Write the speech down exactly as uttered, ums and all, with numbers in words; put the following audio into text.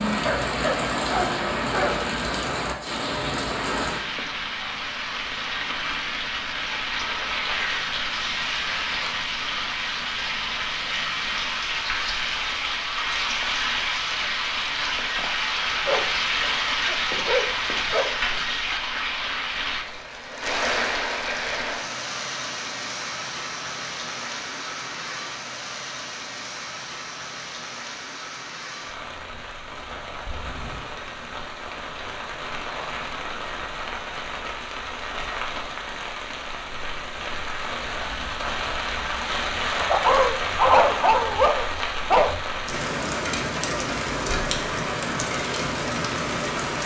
(no speech)